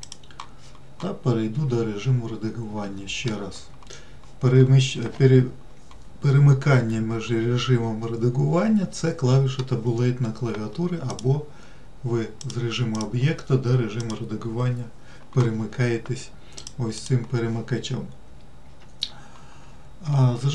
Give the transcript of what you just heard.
Та перейду до режиму редагування ще раз. Перемикання між режимом редагування – це клавіша Tabulate на клавіатурі, або ви з режиму об'єкта до режиму редагування перемикаєтесь ось цим перемикачем.